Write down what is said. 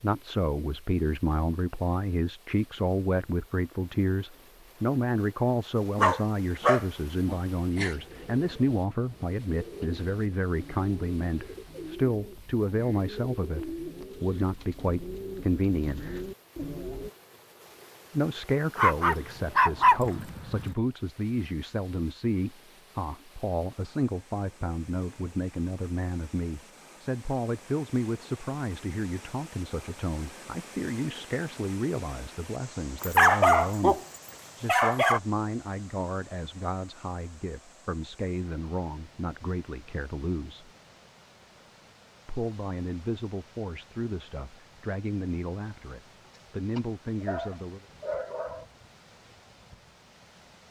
"Not so," was Peter's mild reply, his cheeks all wet with grateful tears. "No man recalls so well as I your services in bygone years, and this new offer, I admit, is very, very kindly meant. Still, to avail myself of it would not be quite convenient. No scarecrow would accept this coat. Such boots as these you seldom see. Ah, Paul, a single 5-pound note would make another man of me." Said Paul, "It fills me with surprise to hear you talk in such a tone. I fear you scarcely realize the blessings that are all your own. This life of mine I guard as God's high gift, from scathe and wrong not greatly care to lose." Pulled by an invisible force through the stuff, dragging the needle after it. The nimble fingers of the